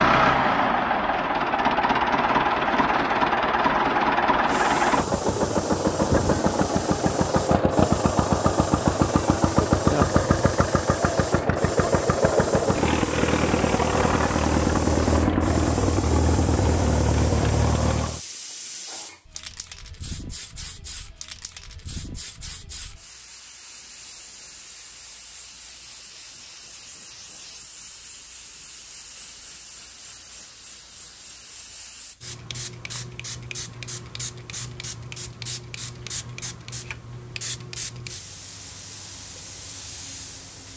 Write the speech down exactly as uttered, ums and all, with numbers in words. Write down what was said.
(no speech)